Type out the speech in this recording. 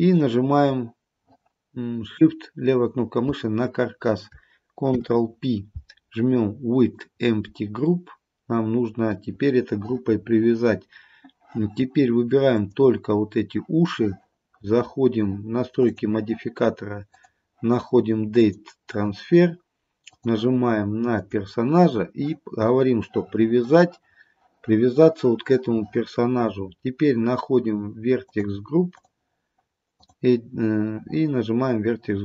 И нажимаем Shift, левая кнопка мыши на каркас. Ctrl-P. Жмем With Empty Group. Нам нужно теперь этой группой привязать. Теперь выбираем только вот эти уши. Заходим в настройки модификатора. Находим Date Transfer. Нажимаем на персонажа и говорим, что привязаться вот к этому персонажу. Теперь находим Vertex Group и нажимаем Vertex